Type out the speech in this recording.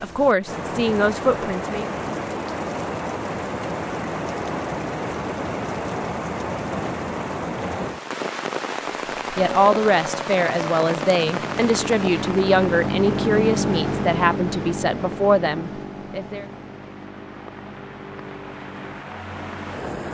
Of course, seeing those footprints made... Yet all the rest fare as well as they, and distribute to the younger any curious meats that happen to be set before them. If they're...